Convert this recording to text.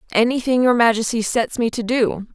Anything your majesty sets me to do,